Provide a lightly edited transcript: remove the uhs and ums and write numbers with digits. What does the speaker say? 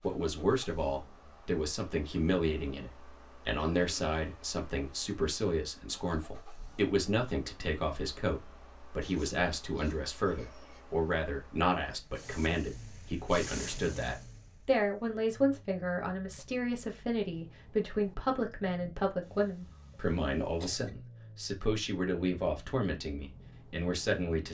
What was worst of all, there was something humiliating in it, and on their side, something supercilious and scornful. It was nothing to take off his coat, but he was asked to undress further, or rather, not asked, but commanded. He quite understood that. There one lays one's finger on a mysterious affinity between public men and public women. For mine, all of a sudden, suppose she were to leave off tormenting me, and were suddenly to